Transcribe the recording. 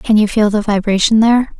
Can you feel the vibration there?